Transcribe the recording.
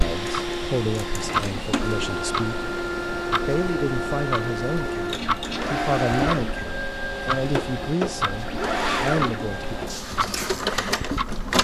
holding up his hand for permission to speak. Bailey didn't fight on his own account. He fought on my account. And if you please, sir, I am the goalkeeper.